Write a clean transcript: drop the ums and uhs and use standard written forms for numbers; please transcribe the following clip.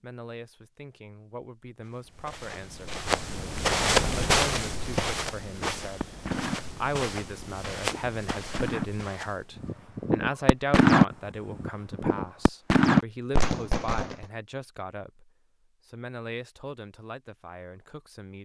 Menelaus was thinking what would be the most proper answer. But Helen was too quick for him and said, I will read this matter as heaven has put it in my heart, and as I doubt not that it will come to pass. For he lived close by and had just got up. So Menelaus told him to light the fire and cook some meat